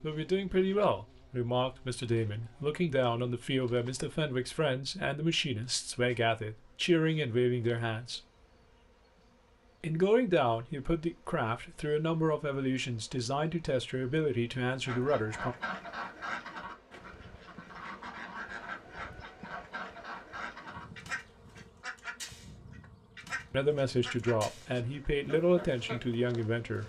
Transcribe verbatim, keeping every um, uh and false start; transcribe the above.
"But we're doing pretty well," remarked Mister Damon, looking down on the field where Mister Fenwick's friends and the machinists were gathered, cheering and waving their hands. In going down, he put the craft through a number of evolutions designed to test her ability to answer the rudders properly. Another message to drop, and he paid little attention to the young inventor,